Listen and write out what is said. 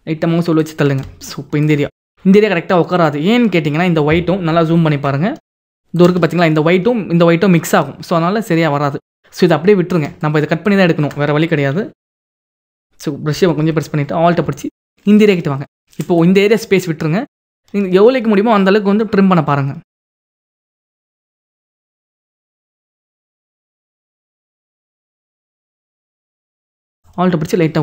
லைட்டாக மவுஸ் உள்ள வச்சு தள்ளுங்க. ஸோ இப்போ இந்த ஏரியா கரெக்டாக உட்காராது. ஏன்னு கேட்டிங்கன்னா இந்த ஒயிட்டும் நல்லா ஜூம் பண்ணி பாருங்கள், இது இருக்குது பார்த்தீங்களா, இந்த ஒயிட்டும் மிக்ஸ் ஆகும். ஸோ அதனால் சரியாக வராது. ஸோ இதை அப்படியே விட்டுருங்க, நம்ம இதை கட் பண்ணி தான் எடுக்கணும், வேறு வழி கிடையாது. ஸோ ப்ரஷ்ஷை கொஞ்சம் ப்ரெஸ் பண்ணிவிட்டு ஆல்ட்டை பிடிச்சி இந்த ஏரியா கிட்ட வாங்க. இப்போது இந்த ஏரியா ஸ்பேஸ் விட்டுருங்க, நீங்கள் எவ்வளோக்கு முடியுமோ அந்தளவுக்கு வந்து ட்ரிம் பண்ண பாருங்கள். ஆல்ட்டை பிடிச்சி லைட்டாக